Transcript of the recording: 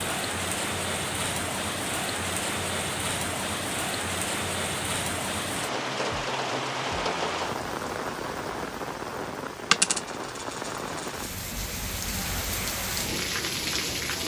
(no speech)